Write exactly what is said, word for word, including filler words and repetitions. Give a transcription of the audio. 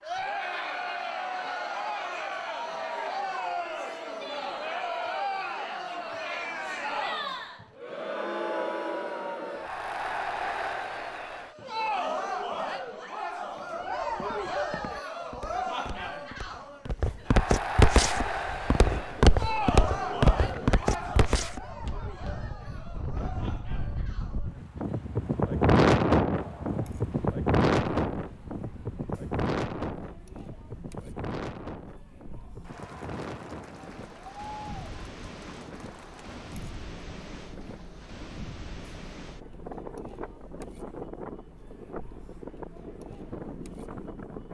(no speech)